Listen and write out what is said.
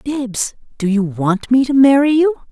Bibbs, do you want me to marry you?